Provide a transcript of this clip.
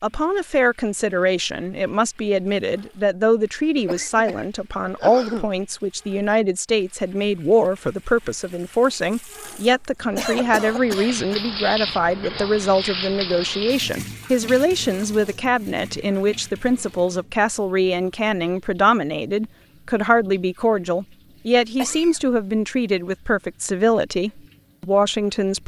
Upon a fair consideration, it must be admitted that though the treaty was silent upon all the points which the United States had made war for the purpose of enforcing, yet the country had every reason to be gratified with the result of the negotiation. His relations with a cabinet in which the principles of Castlereagh and Canning predominated could hardly be cordial, yet he seems to have been treated with perfect civility. Washington's